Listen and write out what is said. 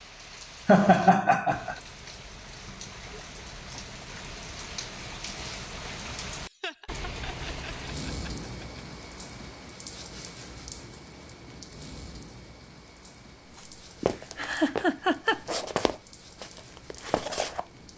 (no speech)